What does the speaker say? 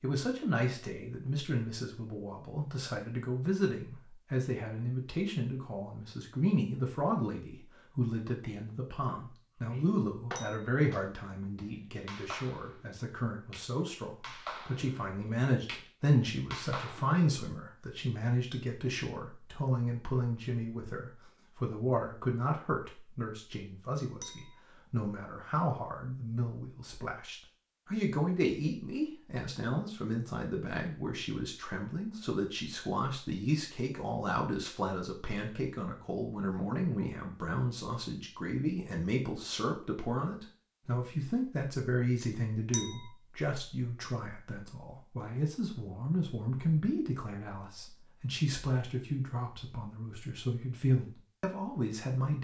It was such a nice day that Mr. and Mrs. Wibblewobble decided to go visiting, as they had an invitation to call on Mrs. Greenie, the frog lady, who lived at the end of the pond. Now Lulu had a very hard time indeed getting to shore, as the current was so strong, but she finally managed it. Then she was such a fine swimmer that she managed to get to shore, towing and pulling Jimmy with her, for the water could not hurt Nurse Jane Fuzzy-Wuzzy, no matter how hard the mill wheel splashed. "Are you going to eat me?" asked Alice from inside the bag, where she was trembling so that she squashed the yeast cake all out as flat as a pancake on a cold winter morning when you have brown sausage gravy and maple syrup to pour on it. Now, if you think that's a very easy thing to do, just you try it, that's all. "Why, it's as warm can be," declared Alice, and she splashed a few drops upon the rooster so he could feel it. "I've always had my